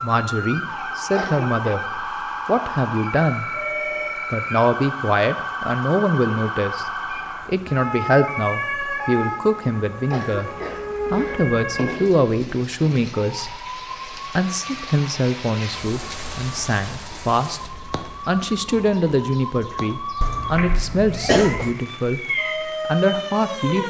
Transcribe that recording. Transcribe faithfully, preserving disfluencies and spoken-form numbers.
"Marjorie," said her mother, "what have you done? But now be quiet, and no one will notice. It cannot be helped now. We will cook him with vinegar." Afterwards he flew away to a shoemaker's, and set himself on his roof, and sang fast. And she stood under the juniper tree, and it smelled so beautiful, and her heart leaped